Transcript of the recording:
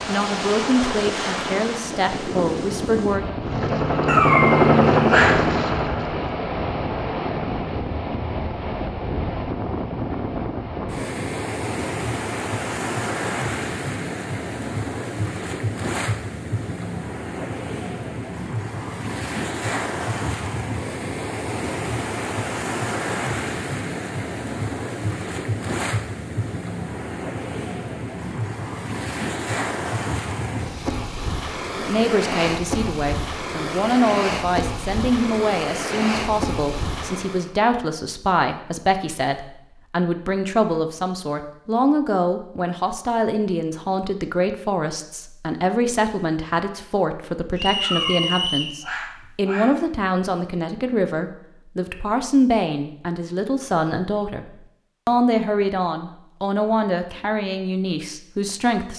Not a broken twig, a careless step, or a whispered word. Neighbours came to see the waif, and one and all advised sending him away as soon as possible, since he was doubtless a spy, as Becky said, and would bring trouble of some sort. Long ago, when hostile Indians haunted the great forests, and every settlement had its fort for the protection of the inhabitants, in one of the towns on the Connecticut River lived Parson Bain and his little son and daughter. On they hurried on, Onawandah carrying Eunice, whose strength